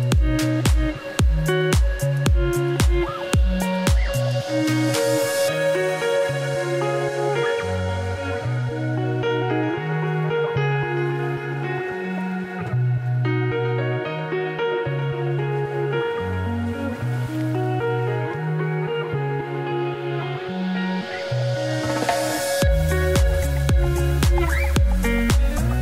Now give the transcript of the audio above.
(no speech)